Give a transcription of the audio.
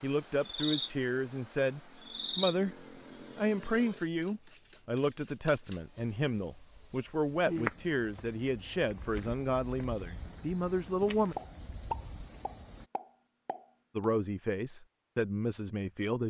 He looked up through his tears and said, "Mother, I am praying for you." I looked at the testament and hymnal, which were wet with tears that he had shed for his ungodly mother. Be mother's little woman. The rosy face, said Mrs. Mayfield,